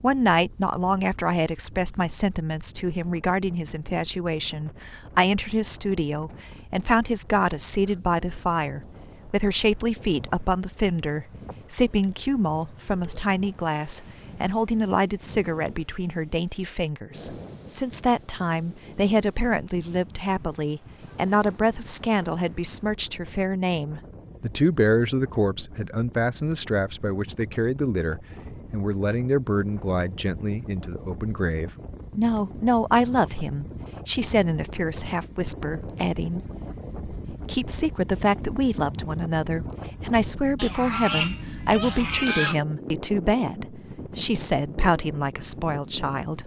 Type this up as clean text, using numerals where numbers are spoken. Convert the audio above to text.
One night, not long after I had expressed my sentiments to him regarding his infatuation, I entered his studio and found his goddess seated by the fire, with her shapely feet up on the fender, sipping Kümmel from a tiny glass and holding a lighted cigarette between her dainty fingers. Since that time, they had apparently lived happily, and not a breath of scandal had besmirched her fair name. The two bearers of the corpse had unfastened the straps by which they carried the litter, and were letting their burden glide gently into the open grave. No, I love him," she said in a fierce half-whisper, adding, "Keep secret the fact that we loved one another, and I swear before heaven I will be true to him. Too bad," she said, pouting like a spoiled child.